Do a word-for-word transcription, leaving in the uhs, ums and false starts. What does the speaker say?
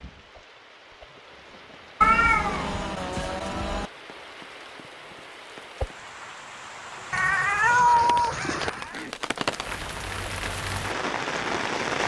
(no speech)